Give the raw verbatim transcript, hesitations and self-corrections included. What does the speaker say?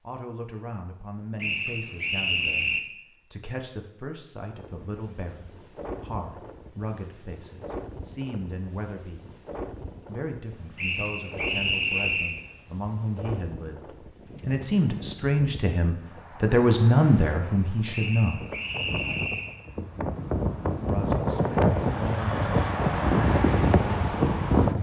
Otto looked around upon the many faces gathered there, to catch the first sight of the little baron. Hard, rugged faces, seamed and weather-beaten, very different from those of the gentle brethren among whom he had lived, and it seemed strange to him that there was none there whom he should know.